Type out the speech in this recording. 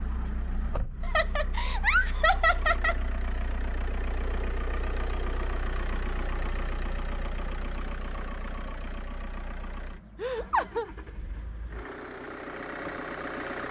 (no speech)